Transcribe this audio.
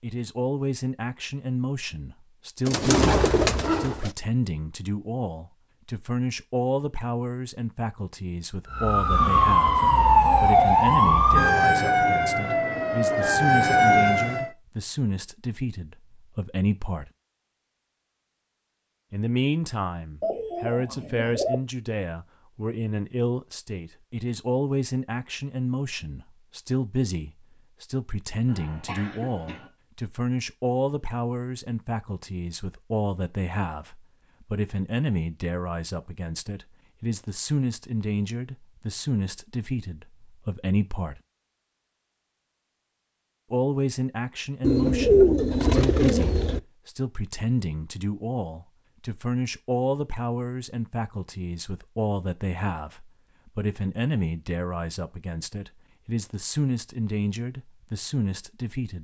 It is always in action and motion, still pretending to do all, to furnish all the powers and faculties with all that they have. But if an enemy dare rise up against it, it is the soonest endangered, the soonest defeated, of any part. In the meantime, Herod's affairs in Judea were in an ill state. It is always in action and motion, still busy, still pretending to do all, to furnish all the powers and faculties with all that they have. But if an enemy dare rise up against it, it is the soonest endangered, the soonest defeated, of any part. Always in action and motion, still busy, still pretending to do all, to furnish all the powers and faculties with all that they have. But if an enemy dare rise up against it, it is the soonest endangered, the soonest defeated,